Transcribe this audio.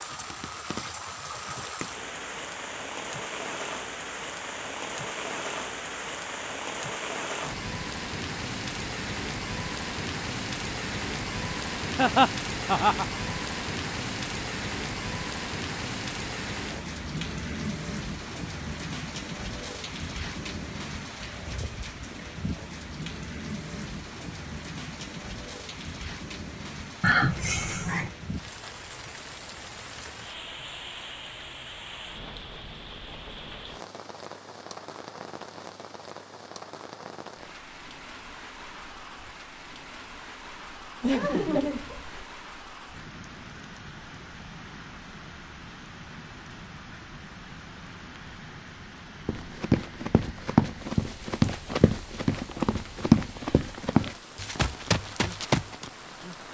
(no speech)